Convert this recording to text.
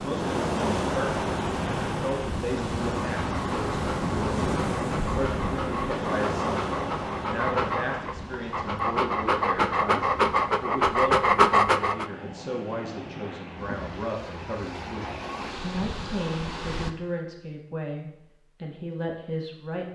So wisely chosen ground, rough and covered with wood. And I came, his endurance gave way, and he let his right